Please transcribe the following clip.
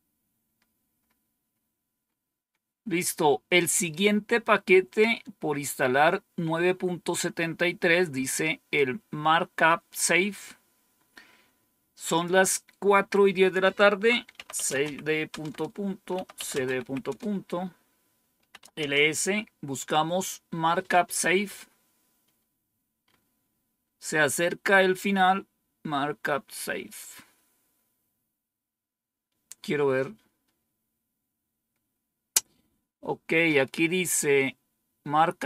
Listo. El siguiente paquete por instalar 9.73 dice el Markup Safe. Son las 4:10 de la tarde. cd. ls. Buscamos Markup Safe. Se acerca el final. Markup Safe. Quiero ver. Ok, aquí dice Markup